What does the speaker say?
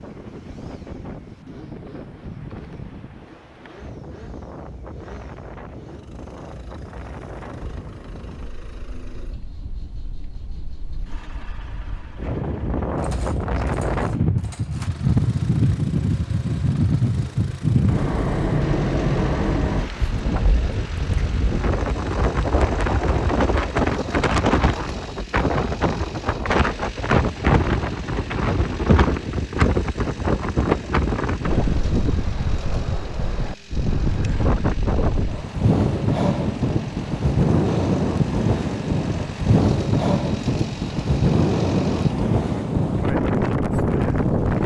(no speech)